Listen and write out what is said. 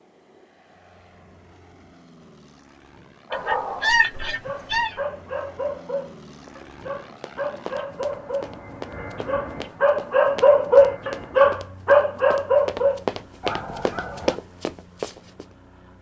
(no speech)